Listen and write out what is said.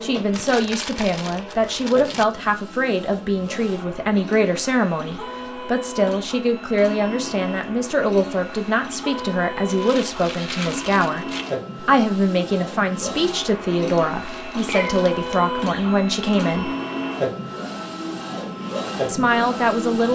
She'd been so used to Pamela that she would have felt half afraid of being treated with any greater ceremony, but still she could clearly understand that Mr. Oglethorpe did not speak to her as he would have spoken to Miss Gower. "I have been making a fine speech to Theodora," he said to Lady Throckmorton when she came in. A smile that was a little